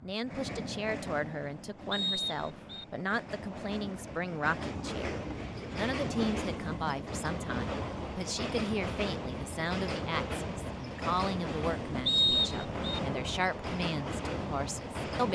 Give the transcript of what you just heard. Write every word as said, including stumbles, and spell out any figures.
Nan pushed a chair toward her and took one herself, but not the complaining spring rocking chair. None of the teams had come by for some time, but she could hear faintly the sound of the axes and the calling of the workmen to each other and their sharp commands to the horses.